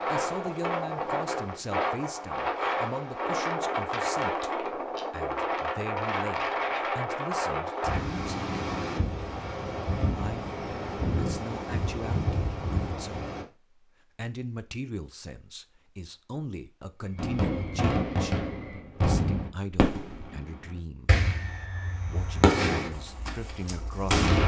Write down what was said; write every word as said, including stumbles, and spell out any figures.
I saw the young man cast himself face down among the cushions of a seat, and there he lay and listened to the music. Life has no actuality of its own, and in material sense is only a continual change, sitting idle and a dream, watching the wheels drifting across the